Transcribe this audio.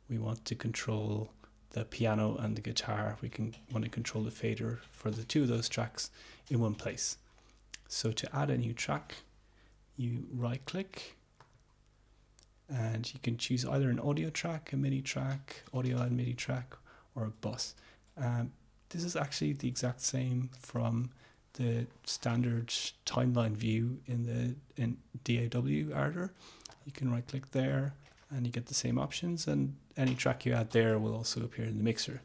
we want to control the piano and the guitar. We want to control the fader for the two of those tracks in one place. So to add a new track, you right click and you can choose either an audio track, a MIDI track, audio and MIDI track, or a bus. This is actually the exact same from the standard timeline view in DAW editor. You can right click there and you get the same options, and any track you add there will also appear in the mixer.